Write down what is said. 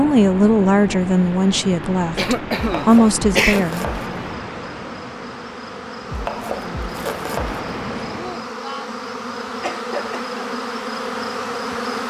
only a little larger than the one she had left, almost as bare.